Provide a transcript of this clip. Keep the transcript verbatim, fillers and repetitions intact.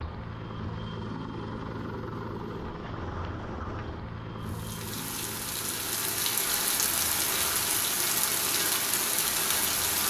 (no speech)